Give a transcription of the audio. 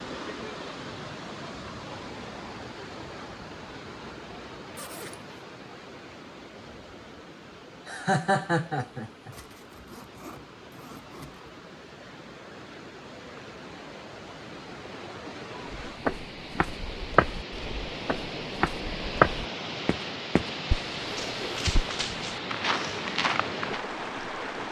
(no speech)